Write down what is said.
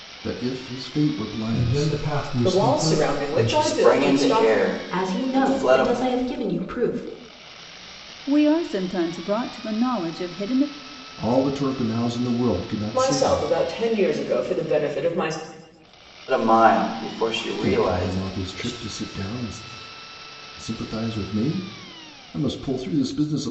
that if his feet were planted, the walls surrounding which I sprang into air. As you know, unless I have given you proof. We are sometimes brought to the knowledge of hidden... All the Turpenows in the world could not see. Myself, about 10 years ago, for the benefit of my... A mile before she realized... his trip to sit down and sympathize with me? I must pull through this business